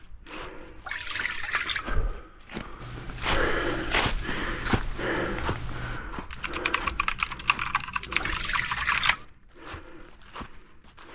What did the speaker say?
(no speech)